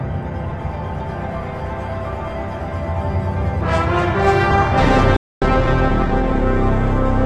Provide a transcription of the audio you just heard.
(no speech)